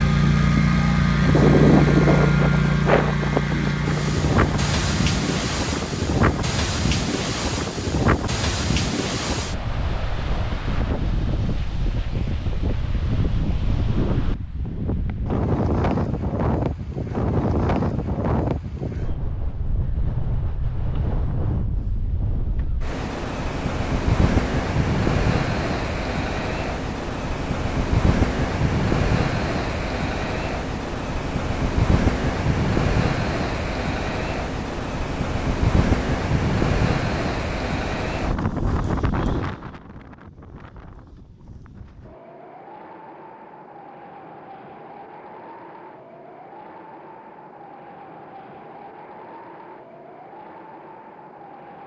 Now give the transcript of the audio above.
(no speech)